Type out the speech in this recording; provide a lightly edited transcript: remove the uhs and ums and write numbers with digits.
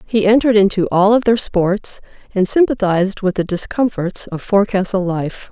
He entered into all of their sports and sympathized with the discomforts of forecastle life.